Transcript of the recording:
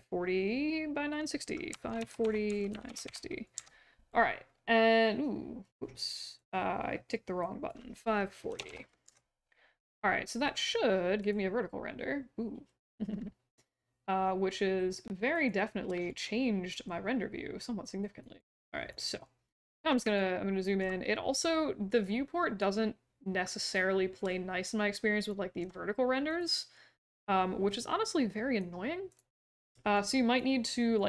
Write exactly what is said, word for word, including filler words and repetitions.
forty by nine sixty. five forty, nine sixty. All right. And, ooh, oops. Uh, I ticked the wrong button. five forty. All right. So that should give me a vertical render. Ooh. uh, which is very definitely changed my render view somewhat significantly. All right. So I'm just gonna, I'm gonna zoom in. It also, the viewport doesn't necessarily play nice in my experience with like the vertical renders, um, which is honestly very annoying. Uh, so you might need to like